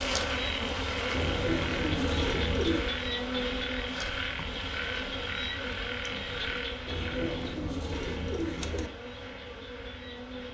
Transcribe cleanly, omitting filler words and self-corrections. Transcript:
(no speech)